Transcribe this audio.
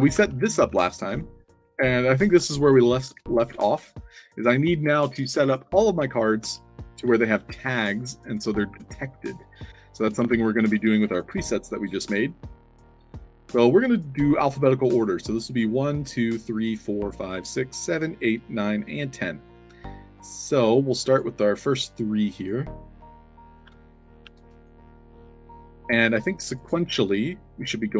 We set this up last time, and I think this is where we left off, is I need now to set up all of my cards to where they have tags, and so they're detected. So that's something we're going to be doing with our presets that we just made. Well, we're going to do alphabetical order. So this will be 1, 2, 3, 4, 5, 6, 7, 8, 9, and 10. So we'll start with our first 3 here. And I think sequentially, we should be going